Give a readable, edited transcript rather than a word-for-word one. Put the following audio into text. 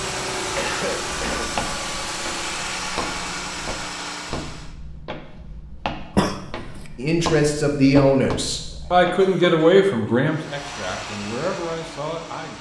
Interests of the owners. I couldn't get away from Graham's extract, and wherever I saw it, I